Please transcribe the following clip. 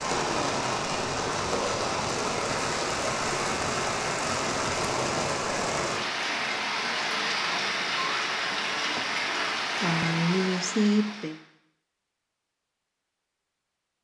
Are you sleeping?